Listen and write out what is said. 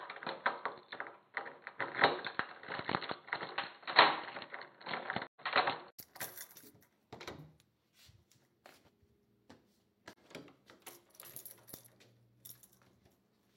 (no speech)